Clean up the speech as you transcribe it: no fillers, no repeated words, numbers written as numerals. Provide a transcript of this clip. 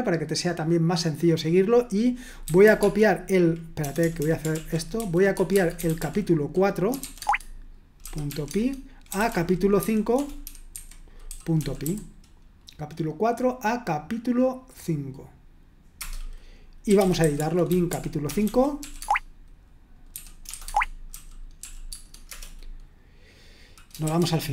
para que te sea también más sencillo seguirlo, y voy a copiar espérate que voy a hacer esto, voy a copiar el capítulo 4.pi a capítulo 5.pi, capítulo 4 a capítulo 5, y vamos a editarlo. bin capítulo 5, nos vamos al final.